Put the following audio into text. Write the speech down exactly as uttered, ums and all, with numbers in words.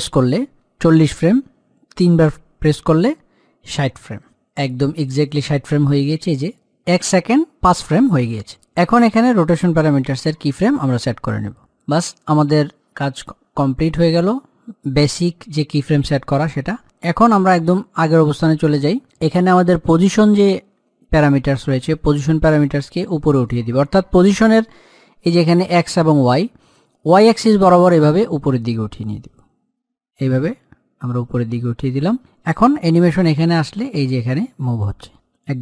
করলে চল্লিশ ফ্রেম, তিনবার প্রেস করলে ষাট ফ্রেম, একদম এক্স্যাক্টলি ষাট ফ্রেম হয়ে গিয়েছে। এই যে এক সেকেন্ড পাঁচ ফ্রেম হয়ে গিয়েছে। এখন এখানে রোটেশন প্যারামিটারসের কি ফ্রেম আমরা সেট করে নেব। বাস আমাদের কাজ কমপ্লিট হয়ে গেল, বেসিক যে কি ফ্রেম সেট করা সেটা। এখন আমরা একদম আগের অবস্থানে চলে যাই। এখানে আমাদের পজিশন যে প্যারামিটারস রয়েছে, পজিশন প্যারামিটারসকে উপরে উঠিয়ে দিব, অর্থাৎ পজিশনের এই যে এখানে এক্স এবং ওয়াই, ওয়াই অ্যাক্সিস বরাবর এভাবে উপরের দিকে উঠিয়ে নিয়ে দিব। এইভাবে আমরা উপরের দিকে উঠিয়ে দিলাম। এখন অ্যানিমেশন এখানে আসলে এই যে এখানে মুভ হচ্ছে।